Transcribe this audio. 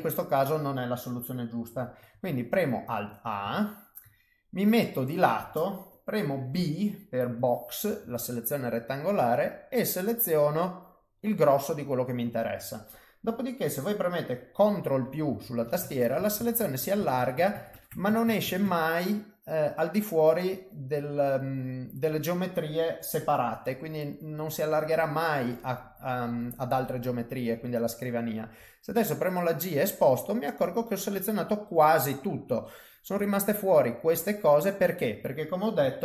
in questo caso non è la soluzione giusta. Quindi premo Alt A, mi metto di lato, premo B per box, la selezione rettangolare, e seleziono il grosso di quello che mi interessa. Dopodiché, se voi premete CTRL+ sulla tastiera, la selezione si allarga, ma non esce mai al di fuori delle geometrie separate, quindi non si allargherà mai ad altre geometrie, quindi alla scrivania. Se adesso premo la G e sposto, mi accorgo che ho selezionato quasi tutto. Sono rimaste fuori queste cose perché? Perché, come ho detto,